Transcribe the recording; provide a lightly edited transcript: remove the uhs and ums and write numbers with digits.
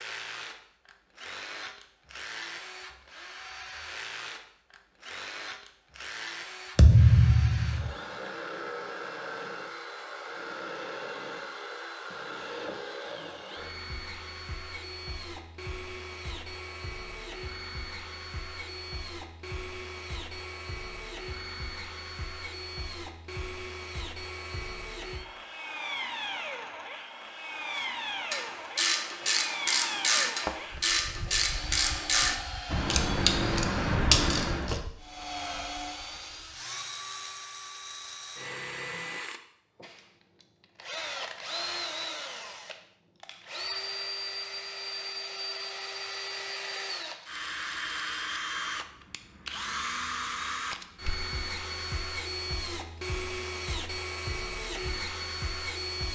(no speech)